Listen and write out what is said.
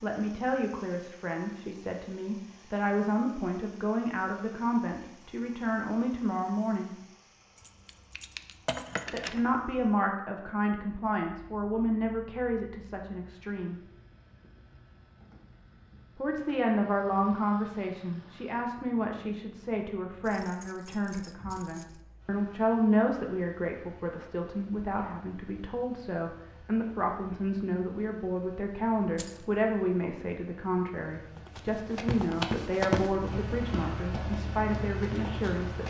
"Let me tell you, clearest friend," she said to me, "that I was on the point of going out of the convent, to return only tomorrow morning. That cannot be a mark of kind compliance, for a woman never carries it to such an extreme." Towards the end of our long conversation, she asked me what she should say to her friend on her return to the convent. Colonel Cello knows that we are grateful for the Stilton without having to be told so, and the Throckmortons know that we are bored with their calendars, whatever we may say to the contrary, just as we know that they are bored with the bridge markers, in spite of their written assurance that